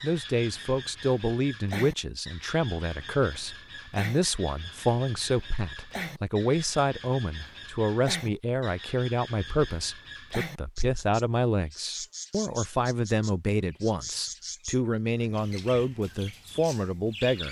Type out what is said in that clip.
Those days folks still believed in witches and trembled at a curse, and this one falling so pat, like a wayside omen, to arrest me ere I carried out my purpose, took the pith out of my legs. 4 or 5 of them obeyed at once, 2 remaining on the road with the formidable beggar.